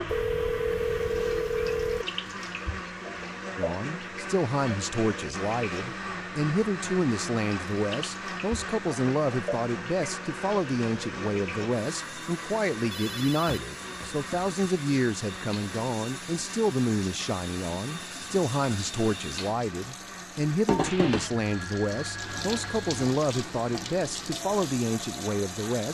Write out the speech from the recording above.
Ron, still hiding his torch is lighted, and hitherto in this land of the West, most couples in love have thought it best to follow the ancient way of the West and quietly get united. So thousands of years have come and gone, and still the moon is shining on, still Heim's torch is lighted, and hitherto in this land of the West, most couples in love have thought it best to follow the ancient way of the West